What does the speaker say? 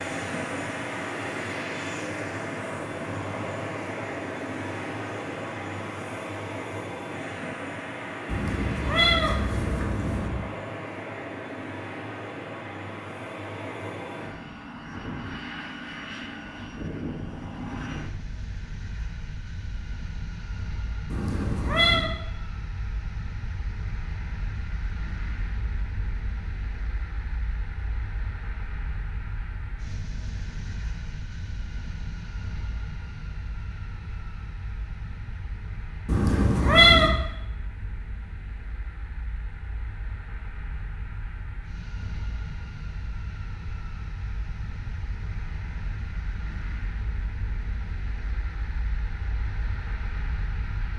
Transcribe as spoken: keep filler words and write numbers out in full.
(no speech)